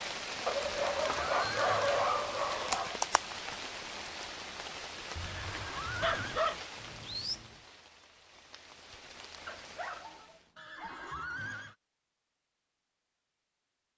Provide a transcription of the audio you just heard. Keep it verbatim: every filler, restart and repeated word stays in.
(no speech)